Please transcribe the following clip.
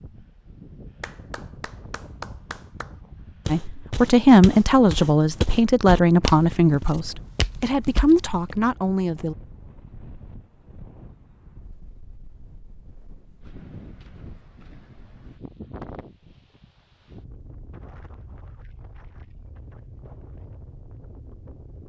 were to him intelligible as the painted lettering upon a finger-post. It had become the talk not only of the